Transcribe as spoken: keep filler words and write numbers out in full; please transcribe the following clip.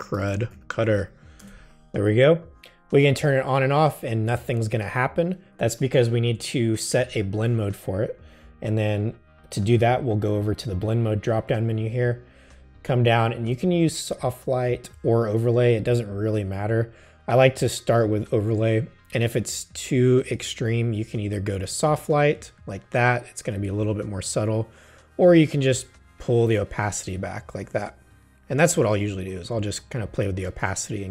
crud cutter. There we go. We can turn it on and off and nothing's gonna happen. That's because we need to set a blend mode for it. And then to do that, we'll go over to the blend mode drop-down menu here, come down, and you can use soft light or overlay. It doesn't really matter. I like to start with overlay. And if it's too extreme, you can either go to soft light like that. It's gonna be a little bit more subtle, or you can just pull the opacity back like that. And that's what I'll usually do, is I'll just kind of play with the opacity and